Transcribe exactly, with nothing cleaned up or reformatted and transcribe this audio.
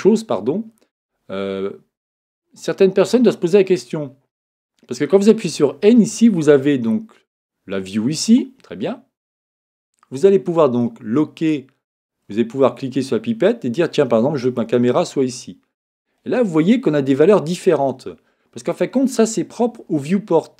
chose, pardon, euh, certaines personnes doivent se poser la question. Parce que quand vous appuyez sur N ici, vous avez donc la view ici, très bien. Vous allez pouvoir donc loquer, vous allez pouvoir cliquer sur la pipette et dire, tiens, par exemple, je veux que ma caméra soit ici. Et là, vous voyez qu'on a des valeurs différentes. Parce qu'en fin de compte, ça, c'est propre au viewport.